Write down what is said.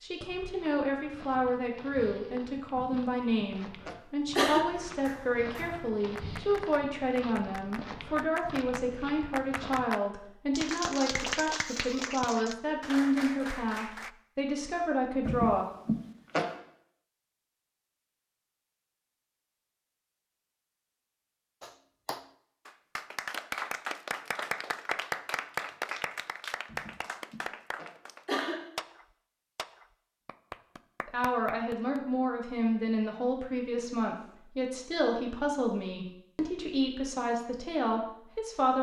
She came to know every flower that grew and to call them by name, and she always stepped very carefully to avoid treading on them, for Dorothy was a kind-hearted child and did not like to touch the pretty flowers that bloomed in her path. They discovered I could draw. I had learnt more of him than in the whole previous month, yet still he puzzled me. Plenty to eat besides the tail, his father